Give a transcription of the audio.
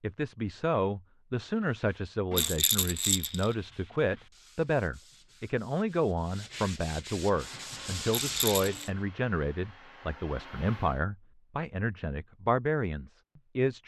If this be so, the sooner such a civilization receives notice to quit, the better. It can only go on from bad to worse, until destroyed and regenerated, like the Western Empire, by energetic barbarians. Is